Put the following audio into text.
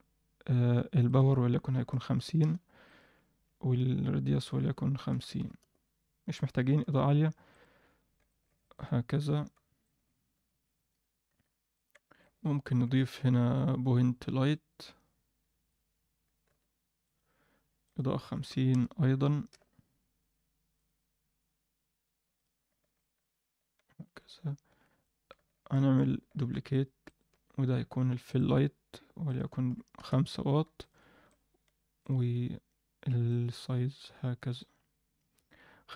الباور وليكن هيكون 50 والراديوس وليكن 50. مش محتاجين إضاءة عالية. هكذا ممكن نضيف هنا بوينت لايت إضاءة 50 أيضا هكذا. هنعمل دوبليكيت وده هيكون الفيل لايت وليكن 5 واط والسايز هكذا.